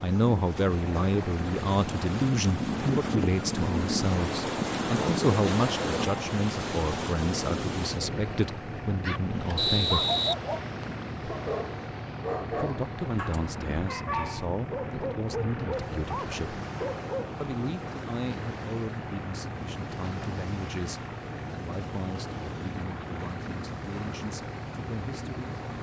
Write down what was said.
I know how very liable we are to delusion in what relates to ourselves, and also how much the judgments of our friends are to be suspected when given in our favor. For the doctor went downstairs, and he saw that it was indeed your ladyship. I believed that I had already given sufficient time to languages, and likewise to the reading of the writings of the ancients, to their histories,